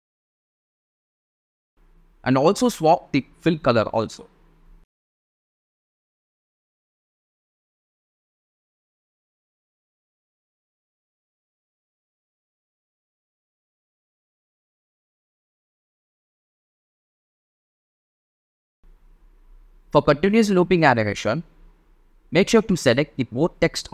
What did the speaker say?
And also swap the fill color also. For continuous looping animation, make sure to select the mode text